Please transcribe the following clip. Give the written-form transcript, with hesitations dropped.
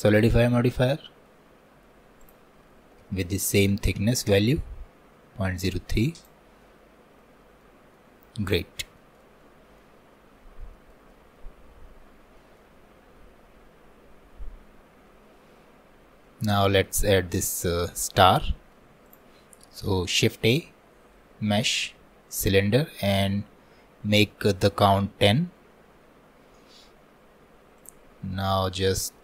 solidify modifier with the same thickness value 0.03. Great. Now let's add this star. So Shift A, mesh, cylinder, and make the count 10. Now just